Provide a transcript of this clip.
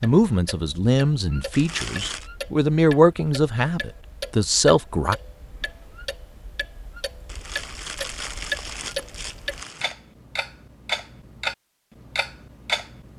The movements of his limbs and features were the mere workings of habit, the self-grind.